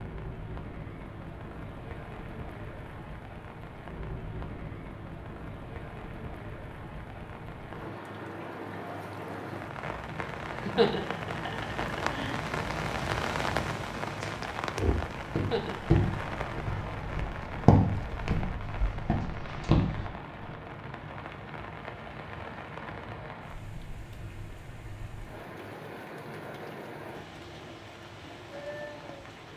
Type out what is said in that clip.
(no speech)